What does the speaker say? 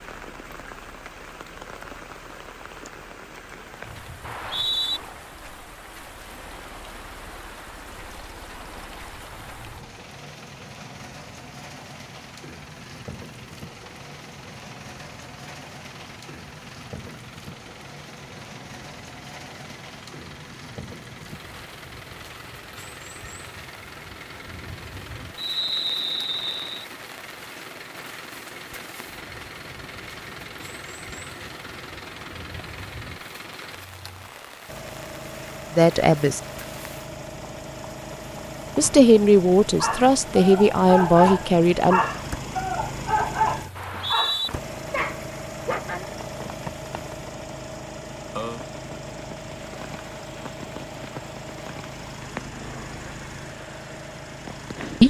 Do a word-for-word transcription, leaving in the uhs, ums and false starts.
That abyss. Mister Henry Waters thrust the heavy iron bar he carried under.